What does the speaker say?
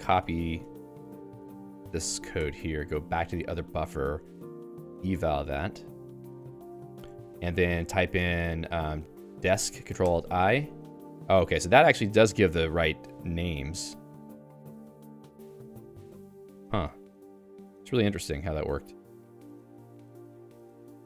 copy this code here, go back to the other buffer, eval that, and then type in desc Control-Alt-I. Oh, okay, so that actually does give the right names. Huh. It's really interesting how that worked.